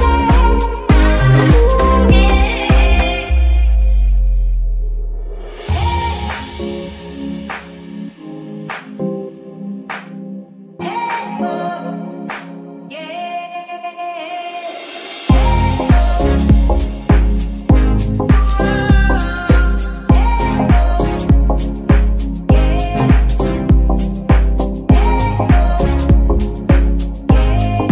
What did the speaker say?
(no speech)